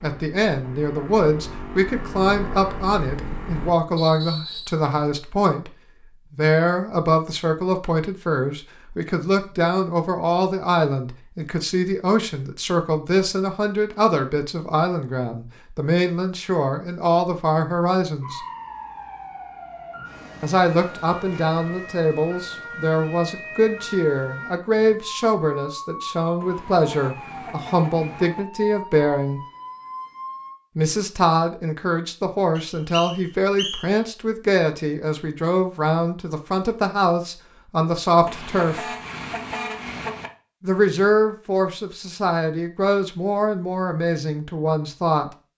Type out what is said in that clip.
At the end, near the woods, we could climb up on it and walk along to the highest point. There, above the circle of pointed firs, we could look down over all the island and could see the ocean that circled this and 100 other bits of island ground, the mainland shore, and all the far horizons. As I looked up and down the tables, there was a good cheer, a grave soberness that shone with pleasure, a humble dignity of bearing. Mrs. Todd encouraged the horse until he fairly pranced with gaiety as we drove round to the front of the house on the soft turf. The reserve force of society grows more and more amazing to one's thought.